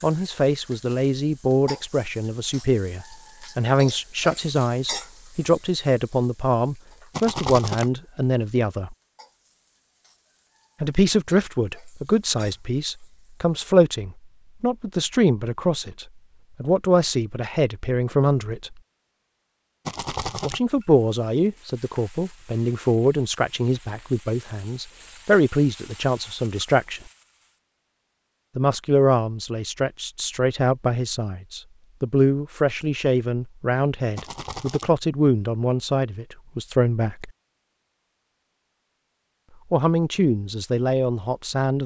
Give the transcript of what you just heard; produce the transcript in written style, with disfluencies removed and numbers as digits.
On his face was the lazy, bored expression of a superior, and having shut his eyes, he dropped his head upon the palm, first of one hand and then of the other. And a piece of driftwood, a good-sized piece, comes floating, not with the stream but across it, and what do I see but a head appearing from under it. "Watching for boars, are you?" said the corporal, bending forward and scratching his back with both hands, very pleased at the chance of some distraction. The muscular arms lay stretched straight out by his sides. The blue, freshly shaven, round head, with the clotted wound on one side of it, was thrown back. Or humming tunes as they lay on the hot sand